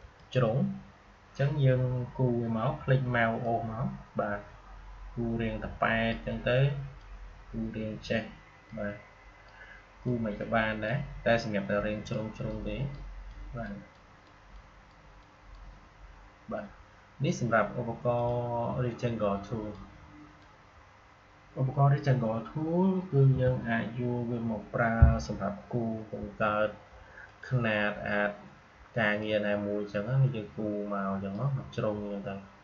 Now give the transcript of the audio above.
trống chẳng dương cù máu linh màu ô máu và cù riêng tập bài chẳng tới cù riêng chạy và cù mấy các bạn đấy ta sẽ nhập vào riêng trống đấy vàนี้สำหรับอุปกรณ์ rectangle tool อุปกรณ์ rectangle tool คือยังอายุวิมกปลาสำหรับกูเป็นการขนาดการเงินในมูลจังก็มีกูมาอย่างนั้นตรงอย่างนั้น